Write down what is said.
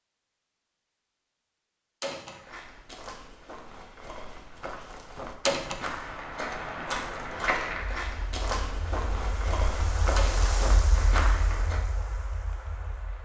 (no speech)